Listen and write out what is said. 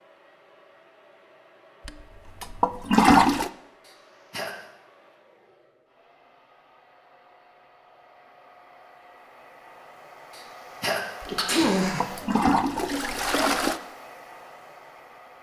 (no speech)